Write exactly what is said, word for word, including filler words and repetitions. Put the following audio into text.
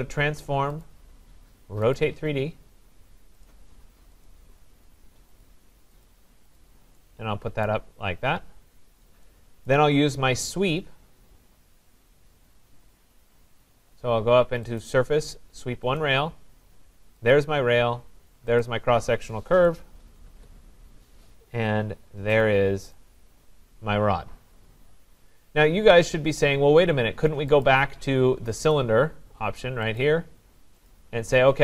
Transform, rotate three D, and I'll put that up like that. Then I'll use my sweep. So I'll go up into Surface, sweep one rail. There's my rail. There's my cross-sectional curve. And there is my rod. Now you guys should be saying, well, wait a minute, couldn't we go back to the cylinder option right here and say, okay,